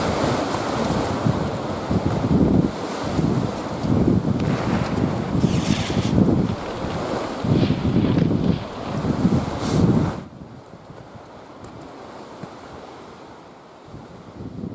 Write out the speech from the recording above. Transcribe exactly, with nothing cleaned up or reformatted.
(no speech)